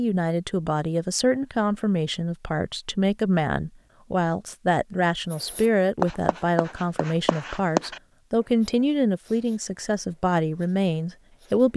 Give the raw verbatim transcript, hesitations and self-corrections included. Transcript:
united to a body of a certain conformation of parts to make a man, whilst that rational spirit, with that vital conformation of parts, though continued in a fleeting successive body, remains, it will